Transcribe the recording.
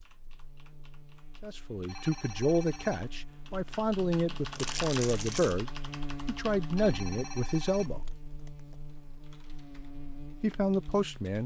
Successfully to cajole the catch by fondling it with the corner of the bird, he tried nudging it with his elbow. He found the postman